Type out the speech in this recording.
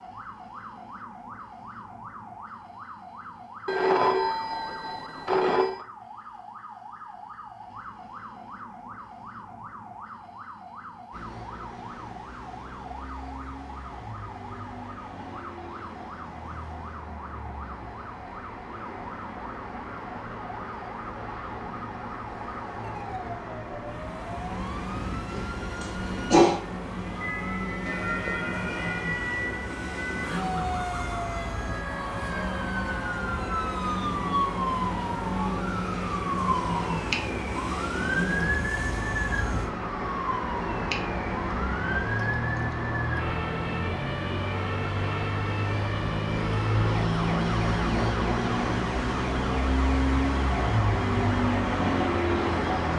(no speech)